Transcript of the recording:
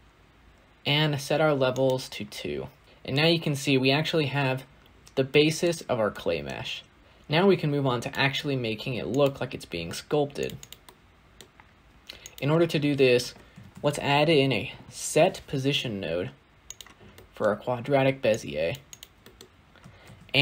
and set our levels to 2. And now you can see we actually have the basis of our clay mesh. Now we can move on to actually making it look like it's being sculpted. In order to do this, let's add in a set position node for our quadratic Bezier.